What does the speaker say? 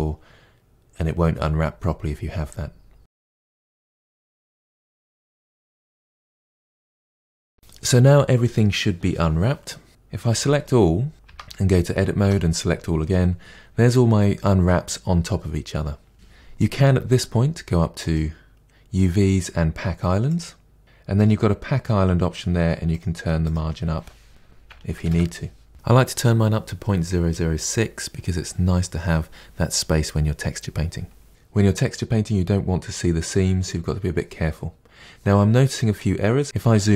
and it won't unwrap properly if you have that. So now everything should be unwrapped. If I select all and go to edit mode and select all again, there's all my unwraps on top of each other. You can at this point go up to UVs and pack islands, and then you've got a pack island option there, and you can turn the margin up if you need to. I like to turn mine up to 0.006 because it's nice to have that space when you're texture painting. When you're texture painting, you don't want to see the seams, so you've got to be a bit careful. Now I'm noticing a few errors. If I zoom